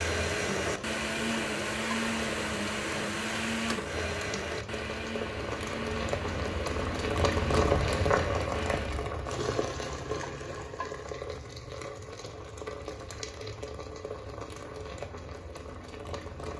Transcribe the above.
(no speech)